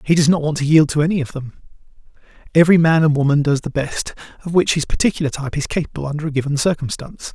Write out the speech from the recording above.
He does not want to yield to any of them. Every man and woman does the best of which his particular type is capable under a given circumstance.